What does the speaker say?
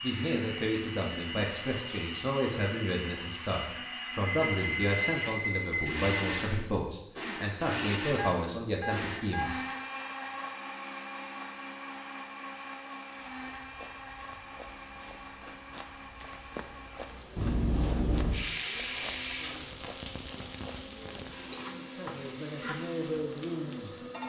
These mails are carried to Dublin by express trains, always having readiness to start. From Dublin, they are sent on to Liverpool by trans-traffic boats, and thus gain 12 hours on the Atlantic steamers.